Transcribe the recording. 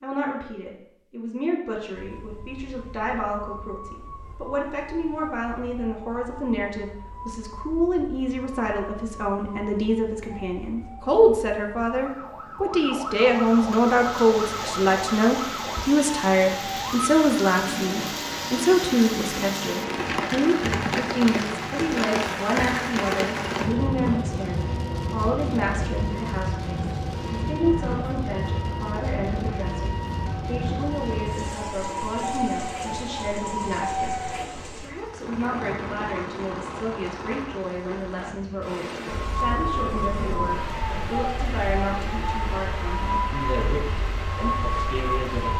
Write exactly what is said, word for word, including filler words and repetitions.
I will not repeat it. It was mere butchery, with features of diabolical cruelty. But what affected me more violently than the horrors of the narrative was his cool and easy recital of his own and the deeds of his companions. "Colds," said her father. "What do ye stay-at-homes know about colds, I should like to know?" He was tired, and so was Lapsley, and so too was Kester. He, lifting his heavy legs one after the other, leaning there in his turn, followed his master into the house place, and sitting himself on a bench at the farther end of the dresser, patiently awaited the cup of quality milk which he shared with his master. Perhaps it was not very flattering to notice Sylvia's great joy when her lessons were over. Sadly shortened as they were, Philip's desire not to be too hard upon him. The wit and exteriors of a